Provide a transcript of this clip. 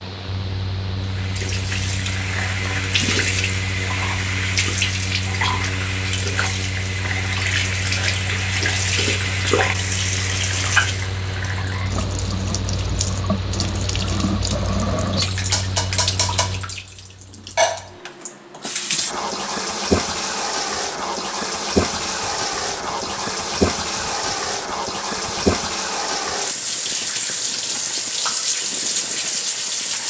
(no speech)